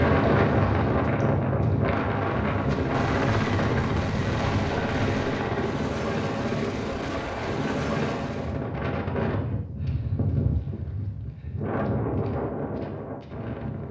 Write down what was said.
(no speech)